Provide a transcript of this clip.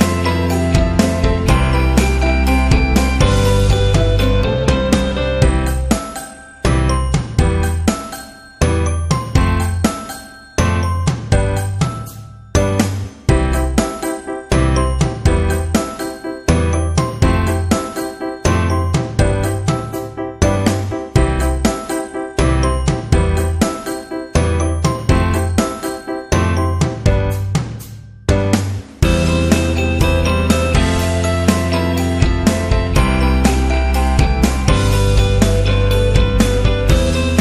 (no speech)